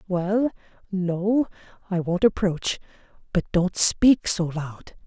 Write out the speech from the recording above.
Well, no, I won't approach, but don't speak so loud.